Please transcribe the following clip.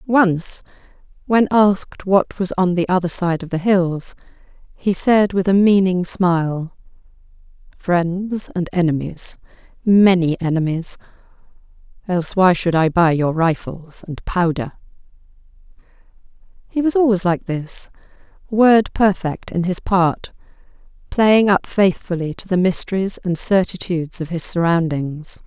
Once, when asked what was on the other side of the hills, he said with a meaning smile, "Friends and enemies, many enemies, else why should I buy your rifles and powder?" He was always like this, word-perfect in his part, playing up faithfully to the mysteries and certitudes of his surroundings.